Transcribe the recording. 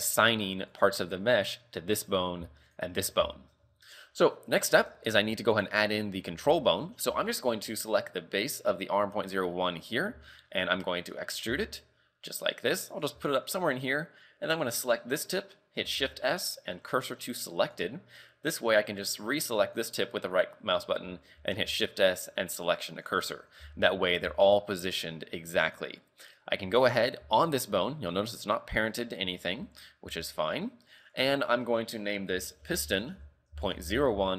assigning parts of the mesh to this bone and this bone. So next step is I need to go ahead and add in the control bone. So I'm just going to select the base of the arm 0.01 here, and I'm going to extrude it just like this. I'll just put it up somewhere in here, and I'm going to select this tip, hit Shift S and cursor to selected. This way I can just reselect this tip with the right mouse button and hit Shift S and selection to cursor. That way they're all positioned exactly. I can go ahead on this bone. You'll notice it's not parented to anything, which is fine. And I'm going to name this piston 0.01